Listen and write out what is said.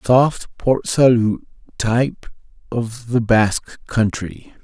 soft Port Salut type of the Basque Country.